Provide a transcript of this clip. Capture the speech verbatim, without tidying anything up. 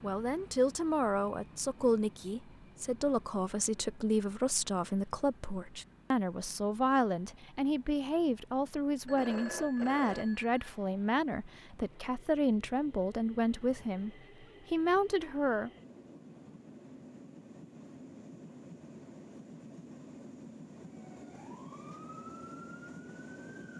Well then, till tomorrow at Sokolniki, said Dolokhov as he took leave of Rostov in the club porch. His manner was so violent, and he behaved all through his wedding in so mad and dreadful a manner, that Catherine trembled and went with him. He mounted her.